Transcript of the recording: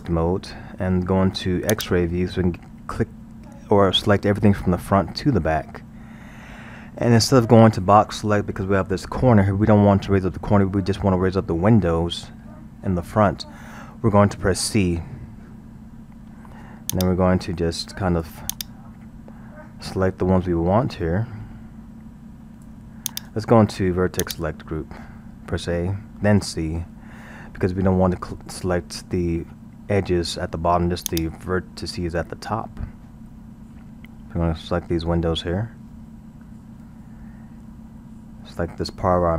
mode and go into X-ray view, so we can click or select everything from the front to the back. And instead of going to box select, because we have this corner here, we don't want to raise up the corner, we just want to raise up the windows in the front. We're going to press C, and then we're going to just kind of select the ones we want here. Let's go into vertex select group, press A, then C, because we don't want to select the edges at the bottom, just the vertices at the top. We're going to select these windows here. Select this part of our